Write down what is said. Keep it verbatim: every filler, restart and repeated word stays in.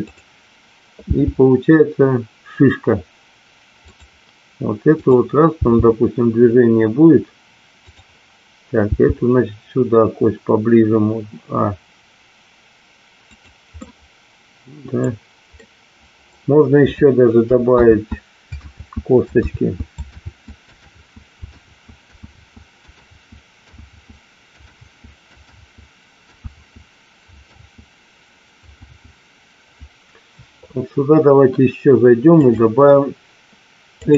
И получается шишка. Вот это вот раз, там, допустим, движение будет. Так, это значит сюда кость поближе можно. А. Да. Можно еще даже добавить косточки. Вот сюда давайте еще зайдем и добавим